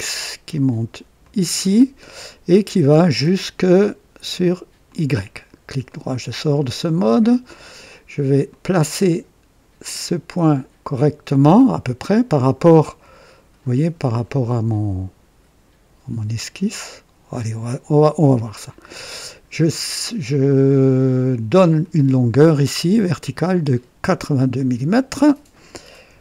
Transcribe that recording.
X qui monte ici et qui va jusque sur Y. Clic droit, je sors de ce mode. Je vais placer ce point correctement, à peu près, par rapport, vous voyez, par rapport à mon esquisse. Allez, on va voir ça. Je donne une longueur ici, verticale, de 82 mm.